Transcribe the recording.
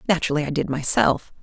Naturally, I did myself.